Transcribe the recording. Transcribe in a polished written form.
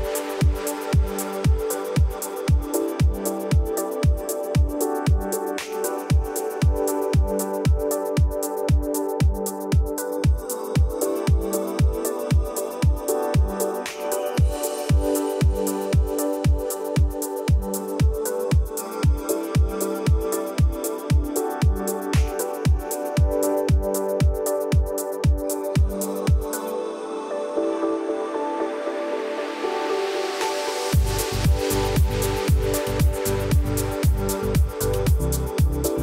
(no speech)